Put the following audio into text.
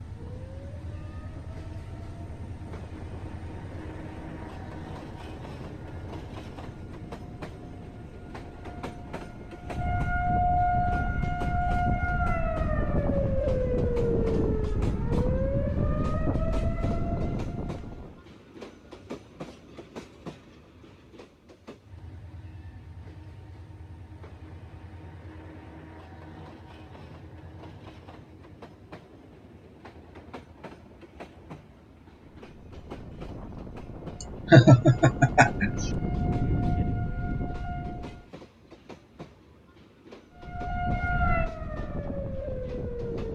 (no speech)